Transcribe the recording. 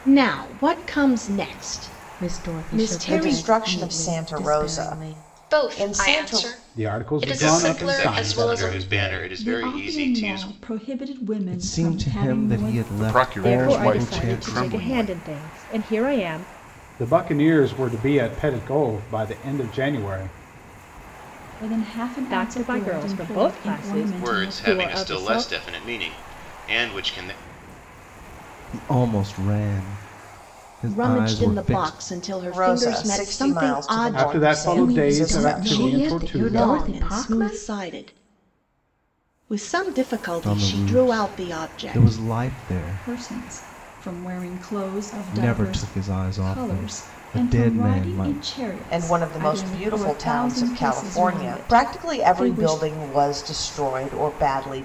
Now, what comes next? Miss Dorothy. The destruction of Santa Rosa. Both, I answer. The articles it is a simpler as well as his banner. It is very easy to use. Prohibited women. It seemed to him that he had left. The procurator's wife decided to take a hand in things, and here I am. The Buccaneers were to be at Petit Gold by the end of January. Within half an hour of my girls from both classes. Words having a still less definite meaning, and which can. He almost ran. His rummaged in the box until her fingers met something odd. After that followed days of activity and torture. And smooth-sided. With some difficulty, she drew out the object. There was life there. Persons, from wearing clothes of never took his eyes off colors, them. A dead man might. And one of the most beautiful towns of California, practically every building was destroyed or badly